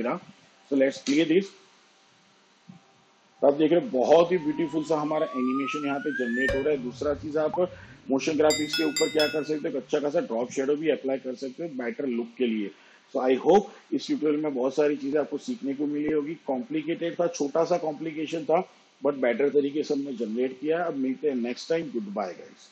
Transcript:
So let's play this. आप देख रहे हैं बहुत ही ब्यूटीफुल सा हमारा एनिमेशन यहाँ पे जनरेट हो रहा है। दूसरा चीज आप मोशन ग्राफिक्स के ऊपर क्या कर सकते हो, अच्छा खासा ड्रॉप शेडो भी अप्लाई कर सकते हो बेटर लुक के लिए। सो आई होप इस ट्यूटोरियल में बहुत सारी चीजें आपको सीखने को मिली होगी। कॉम्प्लिकेटेड था, छोटा सा कॉम्प्लिकेशन था, बट बेटर तरीके से हमने जनरेट किया। अब मिलते हैं next time. Good bye guys.